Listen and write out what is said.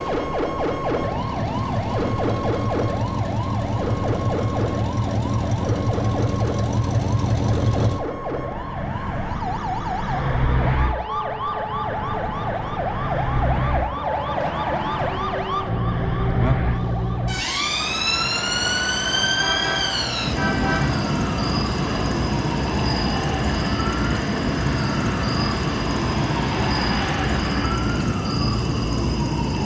(no speech)